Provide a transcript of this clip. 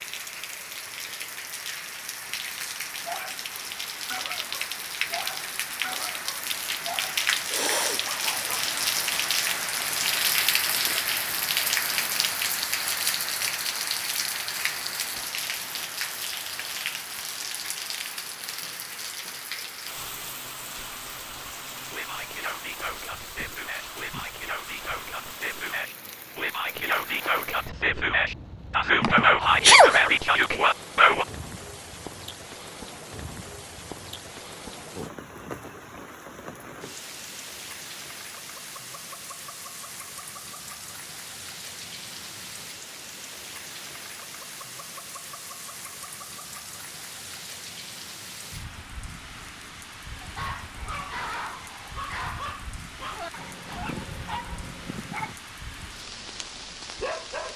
(no speech)